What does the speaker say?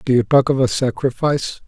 Do you talk of a sacrifice?